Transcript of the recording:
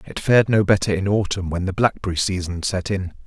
It fared no better in autumn when the blackberry season set in.